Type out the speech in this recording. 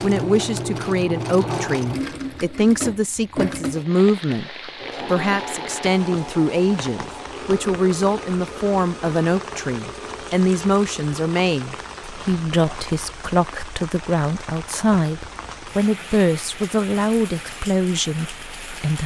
When it wishes to create an oak tree, it thinks of the sequences of movement, perhaps extending through ages, which will result in the form of an oak tree, and these motions are made. He dropped his clock to the ground outside when it burst with a loud explosion, and